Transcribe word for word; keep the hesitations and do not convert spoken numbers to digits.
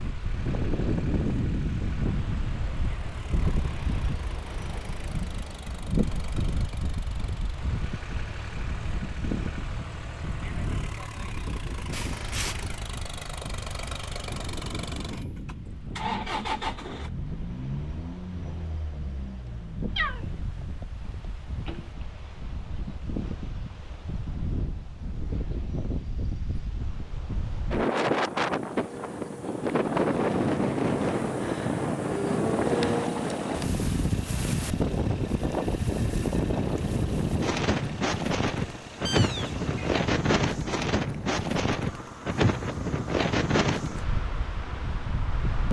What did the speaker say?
(no speech)